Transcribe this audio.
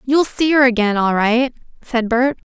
"You'll see her again, all right," said Bert.